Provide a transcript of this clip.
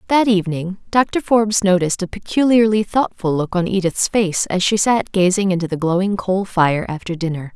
That evening, Dr. Forbes noticed a peculiarly thoughtful look on Edith's face as she sat gazing into the glowing coal fire after dinner.